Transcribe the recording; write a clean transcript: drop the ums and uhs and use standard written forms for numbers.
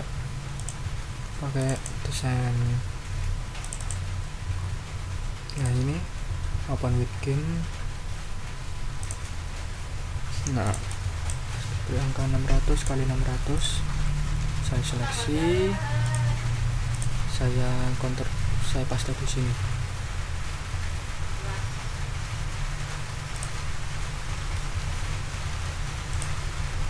pakai desain. Nah ini open with game. Nah di angka 600 x 600 saya seleksi, saya paste di sini.